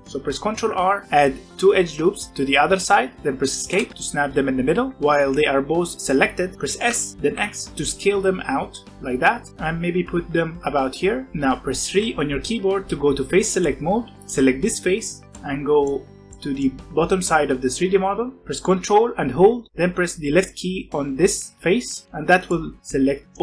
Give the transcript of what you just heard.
So press Ctrl R, add 2 edge loops to the other side, then press Escape to snap them in the middle. While they are both selected, press S, then X to scale them out like that, and maybe put them about here. Now press 3 on your keyboard to go to face select mode, select this face and go to the bottom side of the 3D model, press Ctrl and hold, then press the left key on this face, and that will select